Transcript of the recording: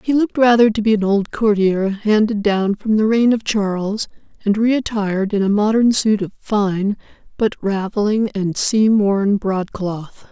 He looked rather to be an old courtier handed down from the reign of Charles, and reattired in a modern suit of fine but raveling and seam-worn broadcloth.